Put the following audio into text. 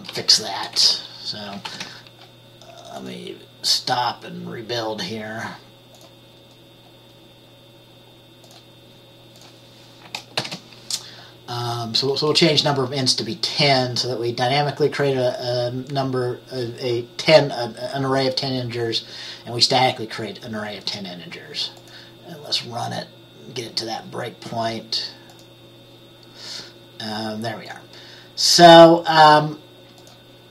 fix that. So let me stop and rebuild here. So we'll change number of ints to be 10, so that we dynamically create an array of 10 integers, and we statically create an array of 10 integers. And let's run it, get it to that breakpoint. There we are. So